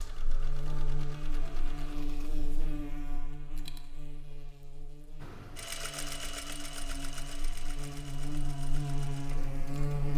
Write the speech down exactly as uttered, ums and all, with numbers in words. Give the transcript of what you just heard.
(no speech)